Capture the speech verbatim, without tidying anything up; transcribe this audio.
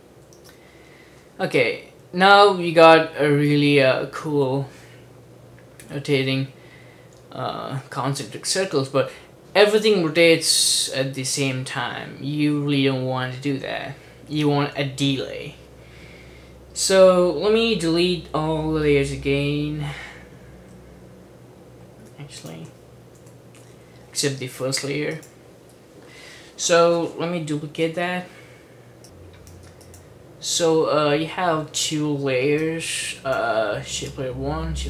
Okay, now we got a really uh, cool rotating uh, concentric circles, but everything rotates at the same time. You really don't want to do that. You want a delay. So let me delete all the layers again. Actually, except the first layer. So let me duplicate that. So uh, you have two layers, uh, shape layer one, shape